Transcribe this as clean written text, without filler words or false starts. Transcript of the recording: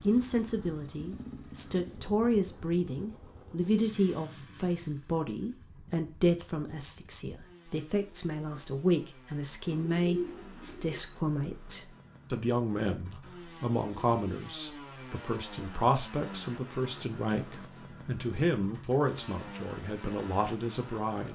insensibility, stertorous breathing, lividity of face and body, and death from asphyxia. The effects may last a week and the skin may desquamate. Of young men among commoners, the first in prospects and the first in rank, and to him Florence Mountjoy had been allotted as a bride.